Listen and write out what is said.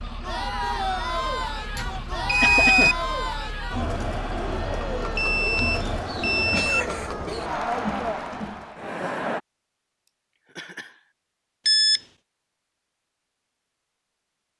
(no speech)